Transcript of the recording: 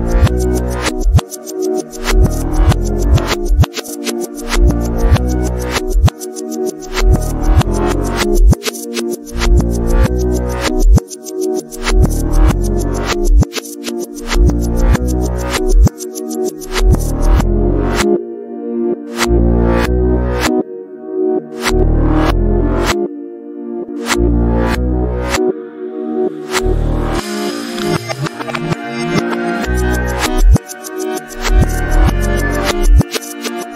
(no speech)